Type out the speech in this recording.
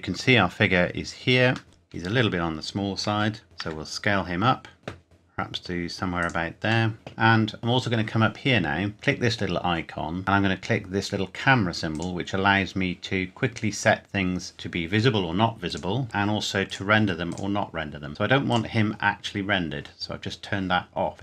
You can see our figure is here. He's a little bit on the small side, so we'll scale him up, perhaps to somewhere about there. And I'm also going to come up here now, click this little icon, and I'm going to click this little camera symbol, which allows me to quickly set things to be visible or not visible, and also to render them or not render them. So I don't want him actually rendered, so I've just turned that off.